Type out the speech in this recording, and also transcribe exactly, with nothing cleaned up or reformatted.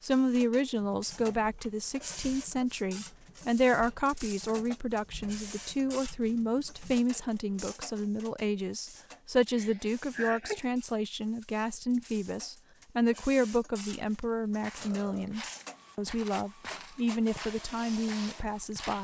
Some of the originals go back to the sixteenth century, and there are copies or reproductions of the two or three most famous hunting books of the Middle Ages, such as the Duke of York's translation of Gaston Phoebus, and the queer book of the Emperor Maximilian. Those we love, even if for the time being it passes by.